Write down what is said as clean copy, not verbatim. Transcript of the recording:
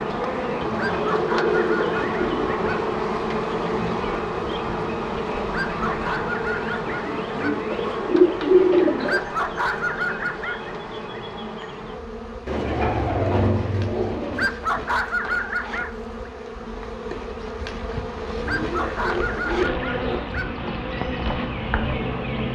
(no speech)